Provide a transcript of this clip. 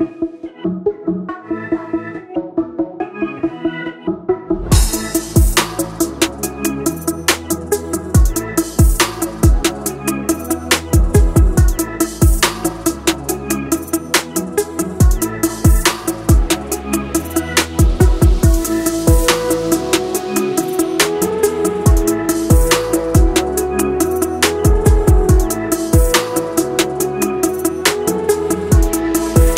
(no speech)